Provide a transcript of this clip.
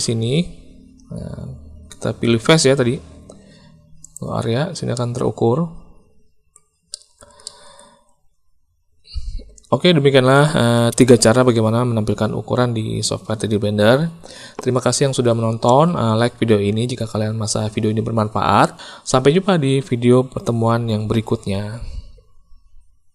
sini. Nah, kita pilih face ya tadi. Area sini akan terukur. Oke, demikianlah 3 cara bagaimana menampilkan ukuran di software 3D Blender. Terima kasih yang sudah menonton. Like video ini jika kalian merasa video ini bermanfaat. Sampai jumpa di video pertemuan yang berikutnya.